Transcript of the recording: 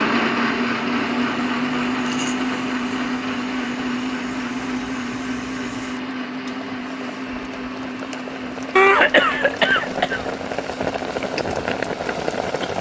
(no speech)